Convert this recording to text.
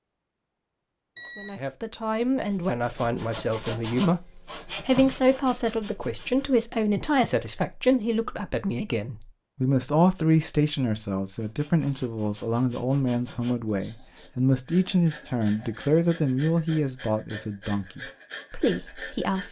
when I have the time and when I find myself in the humour. Having so far settled the question to his own entire satisfaction, he looked up at me again. We must all three station ourselves at different intervals along the old man's homeward way, and must each in his turn declare that the mule he has bought is a donkey. Please, he asked,